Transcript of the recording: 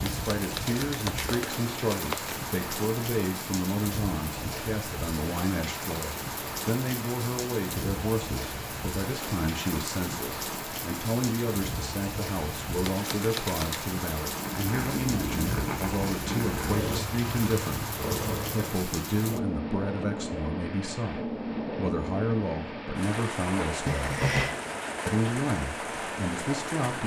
In spite of tears and shrieks and struggles, they tore the babe from the mother's arms and cast it on the wine ash floor. Then they bore her away to their horses, for by this time she was senseless, and telling the others to sack the house, rode off with their prize to the valley. And here let me mention, although the two are quite distinct and different, that both the dew and the bread of Exmoor may be sought, whether high or low, but never found elsewhere. Here's one, and if this drop